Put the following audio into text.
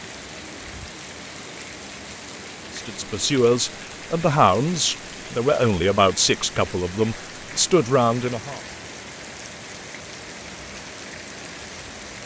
Its pursuers, and the hounds, there were only about 6 couple of them, stood round in a half.